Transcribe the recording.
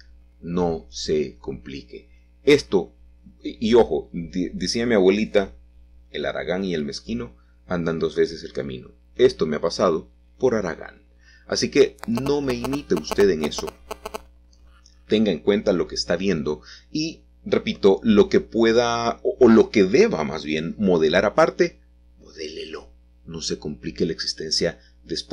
no se complique. Esto, y ojo, decía mi abuelita, el haragán y el mezquino andan 2 veces el camino. Esto me ha pasado por haragán. Así que no me imite usted en eso. Tenga en cuenta lo que está viendo y, repito, lo que pueda o lo que deba más bien modelar aparte, modélelo. No se complique la existencia después.